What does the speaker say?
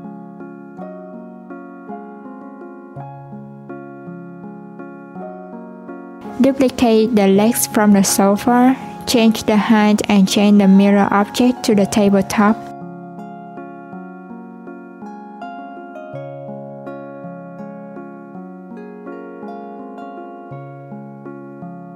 Duplicate the legs from the sofa, change the height and change the mirror object to the tabletop.